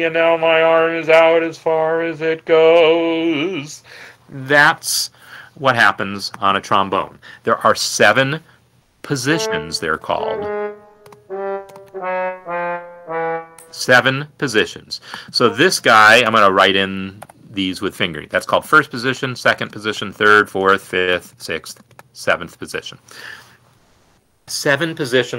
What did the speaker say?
and now my arm is out as far as it goes. That's what happens on a trombone. There are 7 positions, they're called. 7 positions. So this guy, I'm going to write in these with fingering. That's called first position, second position, third, fourth, fifth, sixth, 7th position. 7 positions